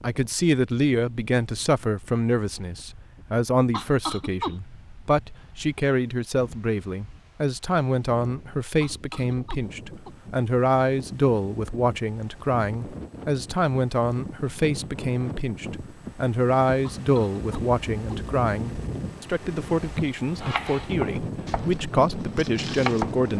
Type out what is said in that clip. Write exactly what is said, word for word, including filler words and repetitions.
I could see that Leah began to suffer from nervousness, as on the first occasion, but she carried herself bravely. As time went on, her face became pinched, and her eyes dull with watching and crying. As time went on, her face became pinched, and her eyes dull with watching and crying. Constructed the fortifications at Fort Erie, which cost the British General Gordon